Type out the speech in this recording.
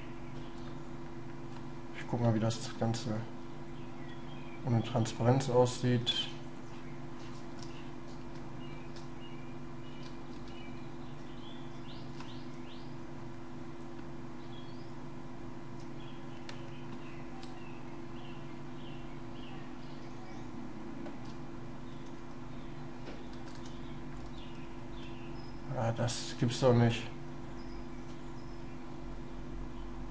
Ich gucke mal, wie das Ganze ohne Transparenz aussieht. Das gibt's doch nicht.